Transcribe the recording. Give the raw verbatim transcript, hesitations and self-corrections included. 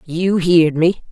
You heard me.